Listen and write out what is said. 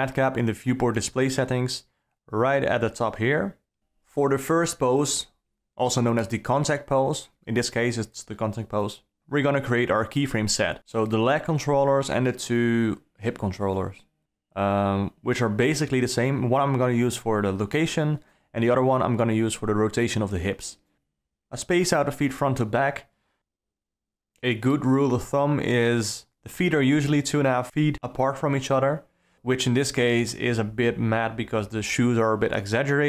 cap in the viewport display settings right at the top here. For the first pose, also known as the contact pose, in this case it's the contact pose, we're gonna create our keyframe set. So the leg controllers and the 2 hip controllers, which are basically the same. One I'm gonna use for the location and the other one I'm gonna use for the rotation of the hips. I space out the feet front to back. A good rule of thumb is the feet are usually 2.5 feet apart from each other, which in this case is a bit mad because the shoes are a bit exaggerated.